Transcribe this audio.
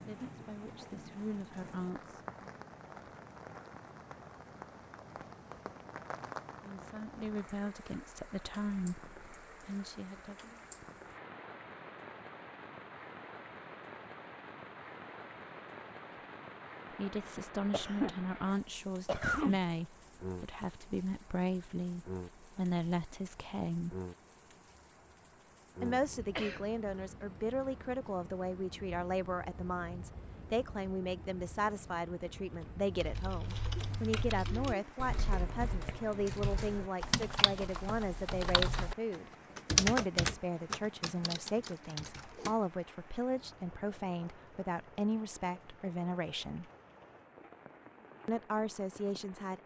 Limits by which this rule of her aunt's been silently rebelled against at the time, and she had doubly Edith's astonishment and her Aunt Shaw's dismay would have to be met bravely when their letters came. And most of the geek landowners are bitterly critical of the way we treat our labor at the mines. They claim we make them dissatisfied with the treatment they get at home. When you get up north, watch how the peasants kill these little things like six-legged iguanas that they raise for food. Nor did they spare the churches and most sacred things, all of which were pillaged and profaned without any respect or veneration. Our associations had